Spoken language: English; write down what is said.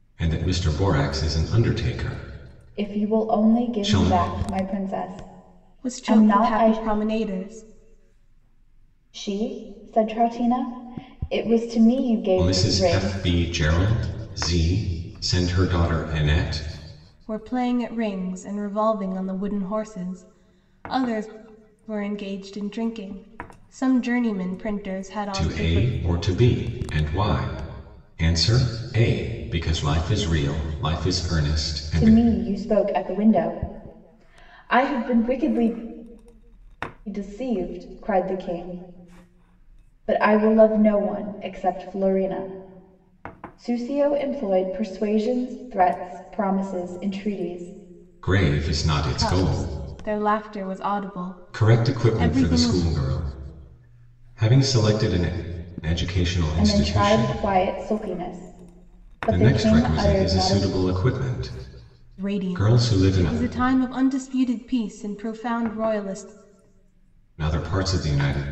And that Mr. Borax is an undertaker. If you will only give me back my princess. Was Choke not happy promenaders? She, said Troutina. It was to me you gave Mrs. F.B. Gerald, Z, send her daughter Annette. Were playing at rings and revolving on the wooden horses. Others were engaged in drinking. Some journeyman printers had on to A or to B, and why? Answer, A, because life is real, life is earnest, and to me you spoke at the window. I have been wickedly deceived, cried the king. But I will love no one except Florina. Soussio employed persuasions, threats, promises, entreaties. Grave is not its goal. Their laughter was audible. Correct equipment for the schoolgirl. Having selected an educational institution, and then tried quiet sulkiness. But the next requisite is a suitable equipment. Radiant. Girls who live in a time of undisputed peace and profound royalist in other parts of the United